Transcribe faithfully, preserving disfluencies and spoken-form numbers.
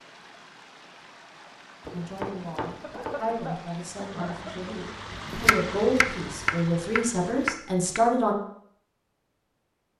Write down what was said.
Joining wall, highlight by the sun artificial heat. Pull a gold piece from the three severs and start it on